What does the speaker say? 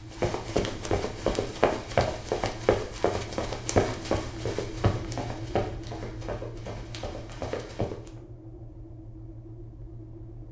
(no speech)